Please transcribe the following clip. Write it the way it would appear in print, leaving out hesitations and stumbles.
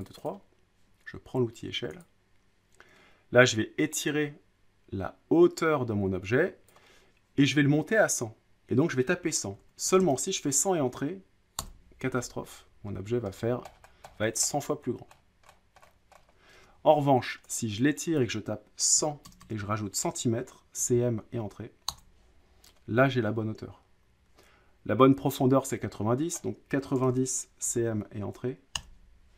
3, je prends l'outil échelle. Là, je vais étirer la hauteur de mon objet et je vais le monter à 100. Et donc, je vais taper 100. Seulement, si je fais 100 et entrée, catastrophe, mon objet va être 100 fois plus grand. En revanche, si je l'étire et que je tape 100 et que je rajoute centimètres, cm et entrée, là, j'ai la bonne hauteur. La bonne profondeur, c'est 90, donc 90 cm et entrée.